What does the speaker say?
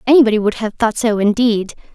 Anybody would have thought so indeed.